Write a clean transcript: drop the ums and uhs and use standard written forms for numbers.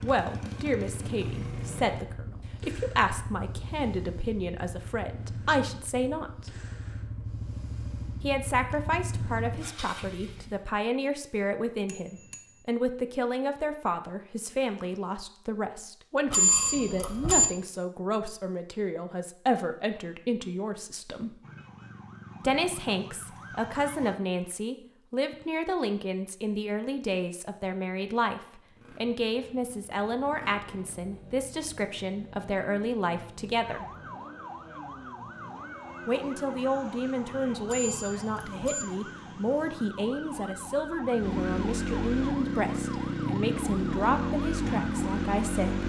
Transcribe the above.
"Well, dear Miss Katy," said the Colonel, "if you ask my candid opinion as a friend, I should say not." He had sacrificed part of his property to the pioneer spirit within him, and with the killing of their father, his family lost the rest. "One can see that nothing so gross or material has ever entered into your system." Dennis Hanks, a cousin of Nancy, lived near the Lincolns in the early days of their married life, and gave Mrs. Eleanor Atkinson this description of their early life together. "Wait until the old demon turns away so's not to hit me. Lord, he aims at a silver dangler on Mr. Injun's breast, and makes him drop in his tracks like I said.